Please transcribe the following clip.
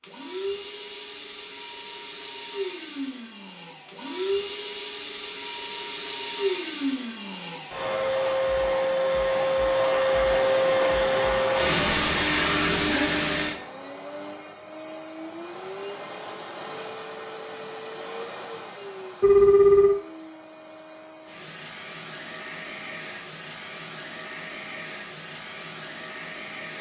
(no speech)